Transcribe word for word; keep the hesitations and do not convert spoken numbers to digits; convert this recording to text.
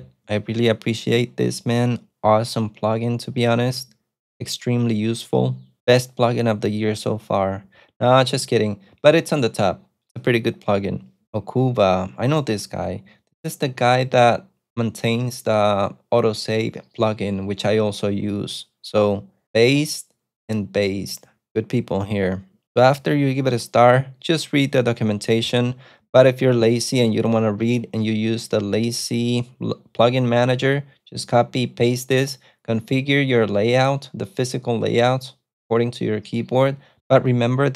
I really appreciate this, man. Awesome plugin, to be honest. Extremely useful. Best plugin of the year so far. No, just kidding. But it's on the top. It's a pretty good plugin. Okuba. I know this guy. This is the guy that maintains the autosave plugin, which I also use. So based and based. Good people here. So after you give it a star, just read the documentation. But if you're lazy and you don't want to read and you use the lazy plugin manager, just copy, paste this, configure your layout, the physical layout according to your keyboard. But remember